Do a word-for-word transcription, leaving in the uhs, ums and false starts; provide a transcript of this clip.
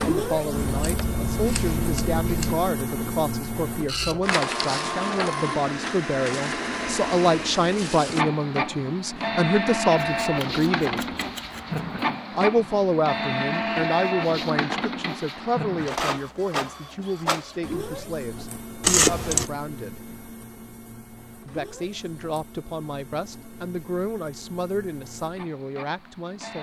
The following night, a soldier who was standing guard over the crosses for fear someone might drag down one of the bodies for burial, saw a light shining brightly among the tombs, and heard the sobs of someone grieving. I will follow after him, and I will mark my inscription so cleverly upon your foreheads that you will be mistaken for slaves, who have been branded. Vexation dropped upon my breast, and the groan I smothered in a sigh nearly racked my soul.